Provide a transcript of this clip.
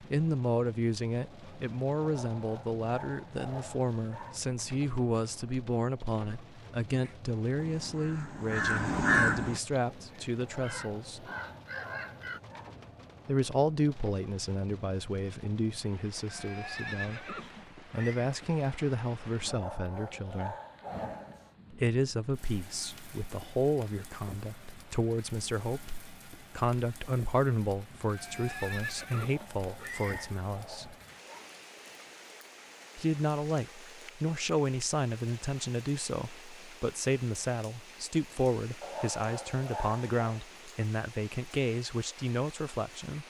In the mode of using it, it more resembled the latter than the former, since he who was to be borne upon it, again deliriously raging, had to be strapped to the trestles. There was all due politeness in Enderby's way of inducing his sister to sit down, and of asking after the health of herself and her children. It is of a piece with the whole of your conduct towards Mr. Hope, conduct unpardonable for its truthfulness and hateful for its malice. He did not alight, nor show any sign of an intention to do so, but sate in the saddle, stooped forward, his eyes turned upon the ground, in that vacant gaze which denotes reflection,